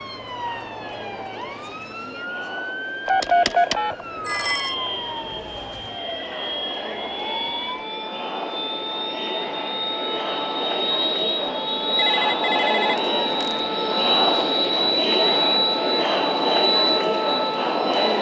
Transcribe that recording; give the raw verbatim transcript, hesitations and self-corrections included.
(no speech)